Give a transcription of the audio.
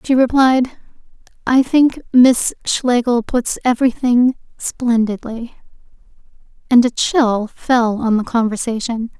She replied, "I think Miss Schlegel puts everything splendidly." And a chill fell on the conversation.